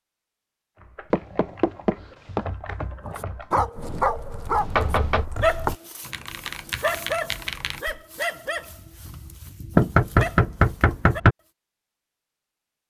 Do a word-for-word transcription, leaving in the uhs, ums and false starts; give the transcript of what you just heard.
(no speech)